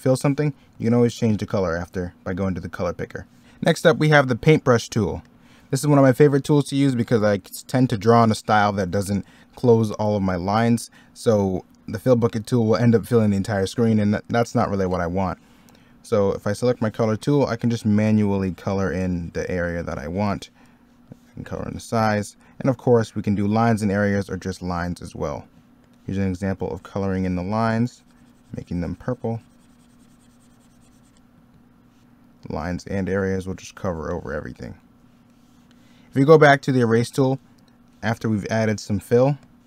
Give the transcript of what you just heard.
fill something, you can always change the color after by going to the color picker. Next up, we have the paintbrush tool. This is one of my favorite tools to use because I tend to draw in a style that doesn't close all of my lines. So the fill bucket tool will end up filling the entire screen, and that's not really what I want. So if I select my color tool, I can just manually color in the area that I want. I can color in the size, and of course we can do lines and areas or just lines as well. Here's an example of coloring in the lines, making them purple. Lines and areas will just cover over everything. If we go back to the erase tool, after we've added some fill,